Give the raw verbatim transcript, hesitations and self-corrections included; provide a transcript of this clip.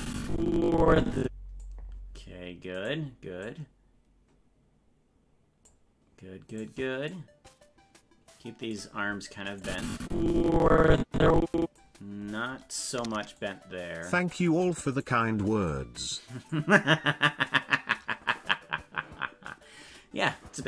for the... Okay, good, good. Good, good, good. Keep these arms kind of bent. For the... Not so much bent there. Thank you all for the kind words. Yeah, it's a